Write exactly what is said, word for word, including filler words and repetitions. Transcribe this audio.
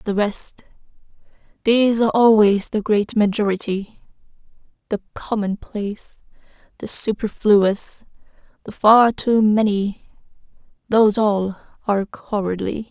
the rest. These are always the great majority, the commonplace, the superfluous, the far too many. Those all are cowardly.